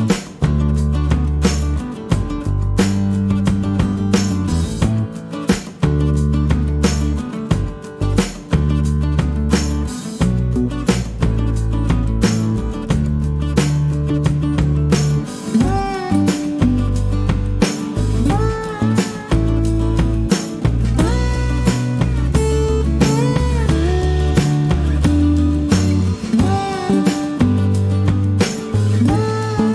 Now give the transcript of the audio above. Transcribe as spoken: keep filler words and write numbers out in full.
(no speech)